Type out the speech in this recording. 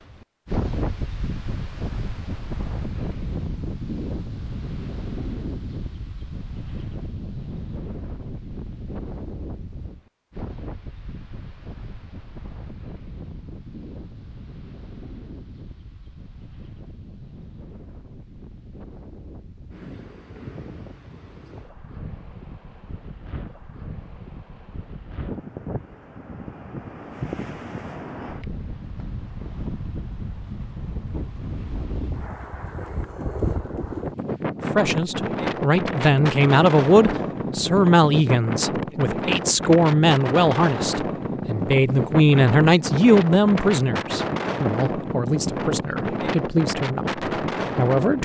Freshest, right then came out of a wood Sir Maleagans, with 80 men well harnessed, and bade the queen and her knights yield them prisoners. Well, or at least a prisoner. It pleased her not. However,